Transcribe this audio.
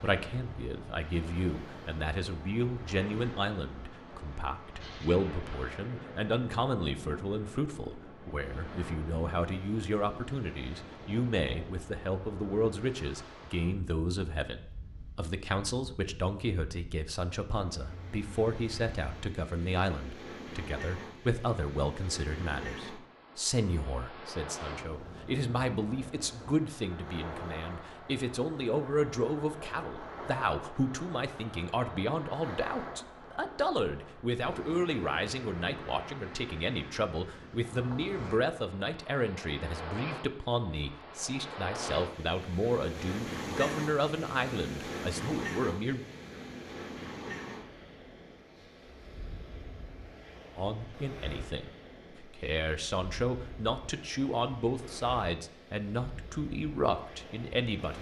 What I can give, I give you, and that is a real, genuine island, compact, well-proportioned, and uncommonly fertile and fruitful, where, if you know how to use your opportunities, you may, with the help of the world's riches, gain those of heaven. Of the counsels which Don Quixote gave Sancho Panza before he set out to govern the island, together with other well-considered matters. "Señor," said Sancho, "it is my belief it's a good thing to be in command, if it's only over a drove of cattle. Thou, who to my thinking art beyond all doubt a dullard, without early rising or night watching or taking any trouble, with the mere breath of knight-errantry that has breathed upon thee, seest thyself without more ado governor of an island, as though it were a mere..." On in anything. Care, Sancho, not to chew on both sides, and not to erupt in anybody.